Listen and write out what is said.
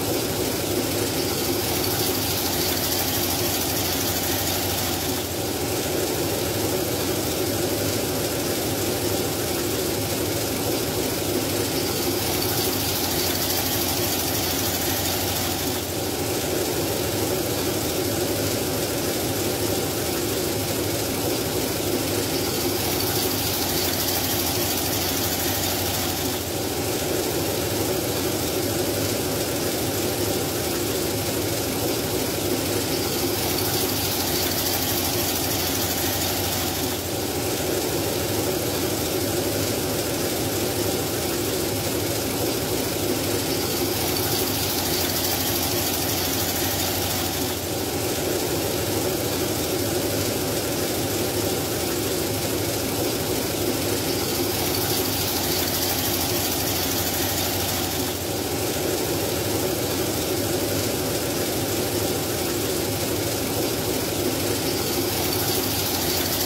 (no speech)